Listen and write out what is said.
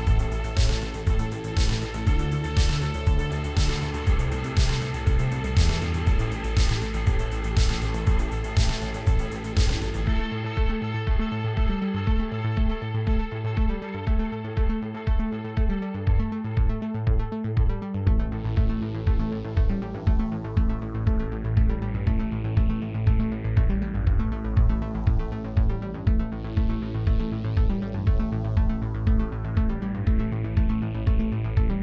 (no speech)